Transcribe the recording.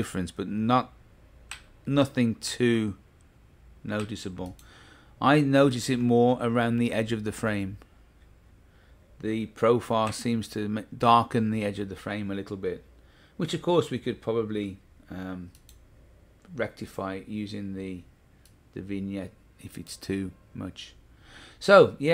difference, but nothing too noticeable. I notice it more around the edge of the frame. The profile seems to darken the edge of the frame a little bit, which of course we could probably rectify using the vignette if it's too much. So yeah.